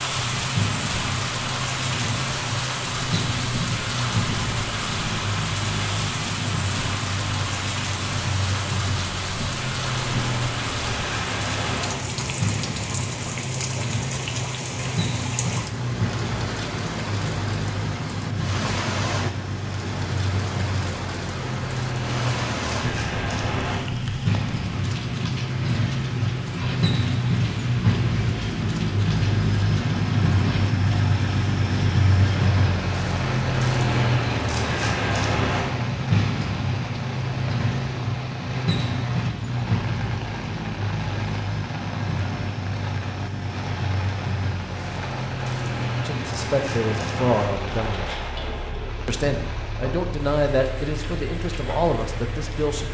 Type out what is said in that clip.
There was a fraud on the government. Understand? I don't deny that it is for the interest of all of us that this bill should